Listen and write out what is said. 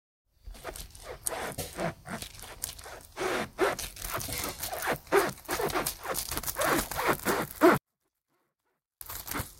(no speech)